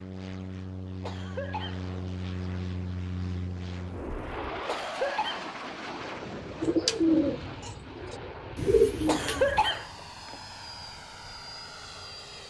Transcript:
(no speech)